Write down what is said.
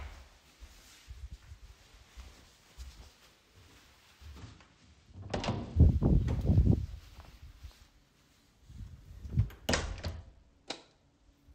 (no speech)